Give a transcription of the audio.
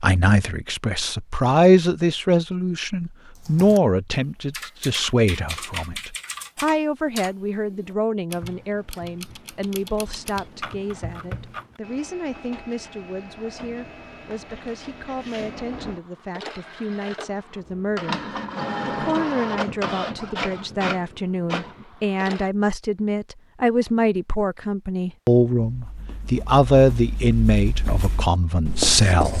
I neither expressed surprise at this resolution, nor attempted to dissuade her from it. High overhead we heard the droning of an airplane, and we both stopped to gaze at it. The reason I think Mr. Woods was here was because he called my attention to the fact a few nights after the murder. The coroner and I drove out to the bridge that afternoon, and I must admit, I was mighty poor company. Ballroom, the other the inmate of a convent cell.